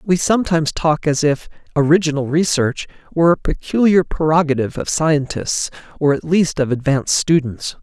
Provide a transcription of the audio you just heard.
We sometimes talk as if original research were a peculiar prerogative of scientists, or at least of advanced students.